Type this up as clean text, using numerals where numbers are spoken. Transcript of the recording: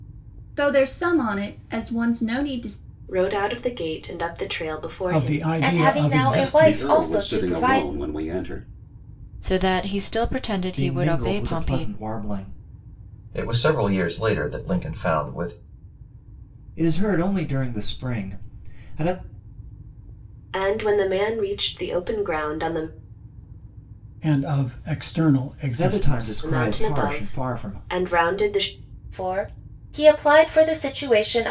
Though there's some on it, as one's no need to... Rode out of the gate and up the trail before him. And having now a wife also to provide... when we entered. So that he still pretended he would obey Pompey. It was several years later that Lincoln found with... It is heard only during the spring. And when the man reached the open ground on the... and of external existence. The mountain above, and rounded the... For he applied for the situation